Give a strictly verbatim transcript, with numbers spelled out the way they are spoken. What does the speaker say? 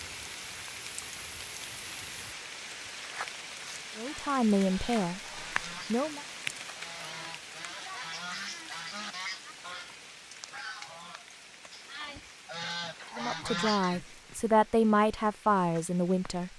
No time may impair. No ma- them up to dry, so that they might have fires in the winter.